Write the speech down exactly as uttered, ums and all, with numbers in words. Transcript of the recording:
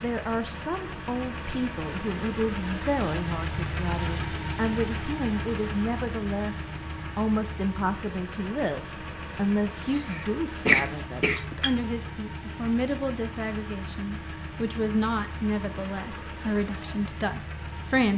There are some old people whom it is very hard to flatter, and with whom it is nevertheless almost impossible to live, unless you do flatter them. Under his feet, a formidable disaggregation, which was not, nevertheless, a reduction to dust. Fran